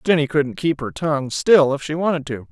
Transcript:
Jenny couldn't keep her tongue still if she wanted to.